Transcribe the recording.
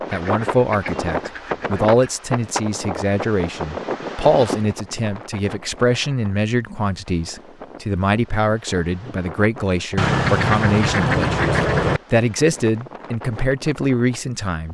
that wonderful architect, with all its tendencies to exaggeration, palls in its attempt to give expression in measured quantities to the mighty power exerted by the great glacier or combination of glaciers that existed in comparatively recent times